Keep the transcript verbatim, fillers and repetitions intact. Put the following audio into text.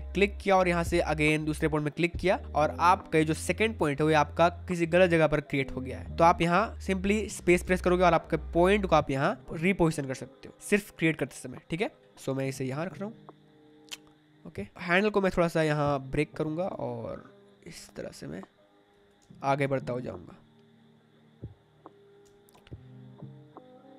Click किया और यहाँ से अगेन दूसरे पॉइंट में क्लिक किया और आपका जो सेकंड पॉइंट है वो आपका किसी गलत जगह पर क्रिएट हो गया है। तो आप यहाँ सिंपली स्पेस प्रेस करोगे और आपके पॉइंट को आप यहाँ रिपोजिशन कर सकते हो सिर्फ क्रिएट करते समय, ठीक है। सो मैं इसे यहाँ रख रहा हूँ, ओके। हैंडल को मैं थोड़ा सा यहाँ ब्रेक करूँगा और इस तरह से मैं आगे बढ़ता हो जाऊँगा।